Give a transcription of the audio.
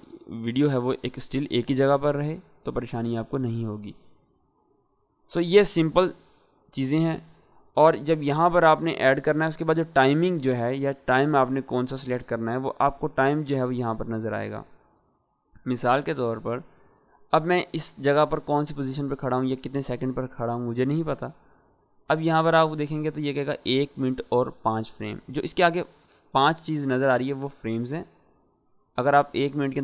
Video है वो एक स्टिल एक ही जगह पर रहे तो परेशानी आपको नहीं होगी। सो ये सिंपल चीज़ें हैं। और जब यहाँ पर आपने ऐड करना है उसके बाद जो टाइमिंग जो है या टाइम आपने कौन सा सिलेक्ट करना है वो आपको टाइम जो है वो यहाँ पर नज़र आएगा। मिसाल के तौर पर अब मैं इस जगह पर कौन सी पोजीशन पर खड़ा हूँ या कितने सेकंड पर खड़ा हूँ मुझे नहीं पता। अब यहाँ पर आप देखेंगे तो ये कहेगा 1 मिनट और 5 फ्रेम। जो इसके आगे 5 चीज़ नज़र आ रही है वो फ्रेम्स हैं। अगर आप 1 मिनट के